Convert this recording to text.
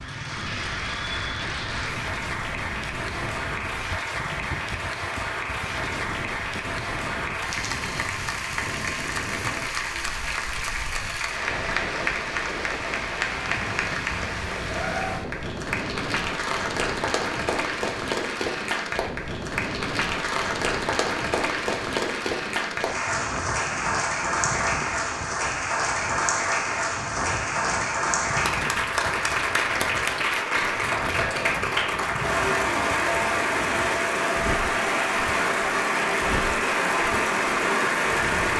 (no speech)